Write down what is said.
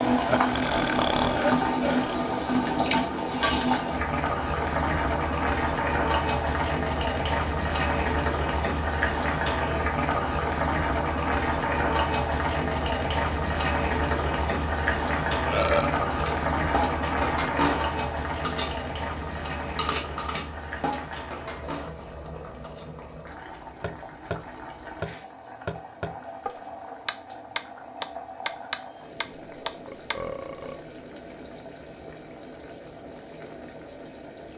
(no speech)